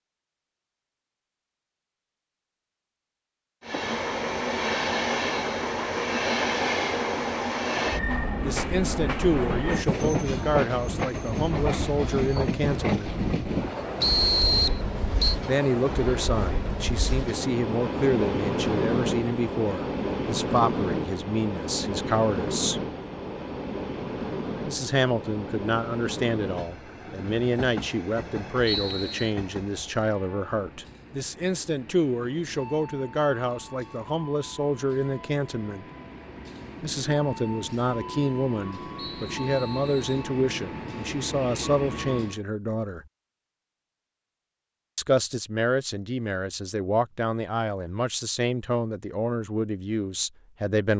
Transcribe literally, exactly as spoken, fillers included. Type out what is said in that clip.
This instant too, or you shall go to the guardhouse like the humblest soldier in the cantonment." Fanny looked at her son. She seemed to see him more clearly than she had ever seen him before, his foppery, his meanness, his cowardice. Mrs. Hamilton could not understand it all, and many a night she wept and prayed over the change in this child of her heart. "This instant too, or you shall go to the guardhouse like the humblest soldier in the cantonment." Missus Hamilton was not a keen woman, but she had a mother's intuition, and she saw a subtle change in her daughter. They discussed its merits and demerits as they walked down the aisle in much the same tone that the owners would have used had they been